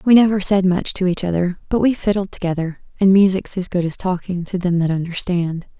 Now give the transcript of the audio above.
We never said much to each other, but we fiddled together, and music's as good as talking to them that understand.